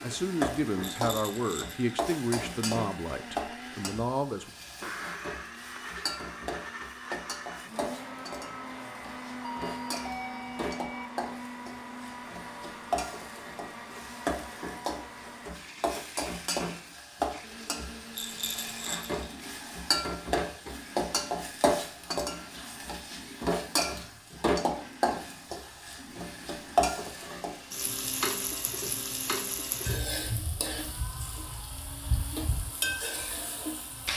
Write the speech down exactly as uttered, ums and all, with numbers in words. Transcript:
As soon as Gibbons had our word, he extinguished the knob light, and the knob as